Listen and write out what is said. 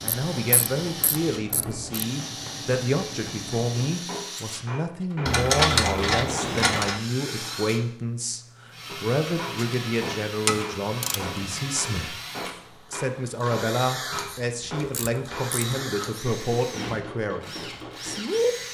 I now began very clearly to perceive that the object before me was nothing more nor less than my new acquaintance, Brevet Brigadier General John A.B.C. Smith, said Miss Arabella, as she at length comprehended the purport of my query.